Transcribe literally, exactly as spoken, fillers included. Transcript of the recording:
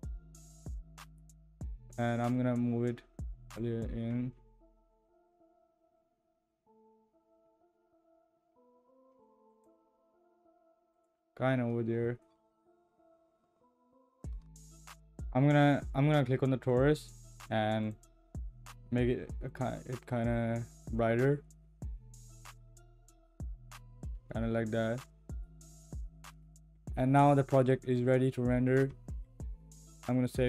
and I'm gonna move it in. Kind of over there. I'm gonna I'm gonna click on the torus and make it a kind it kind of brighter, kind of like that. And now the project is ready to render. I'm gonna save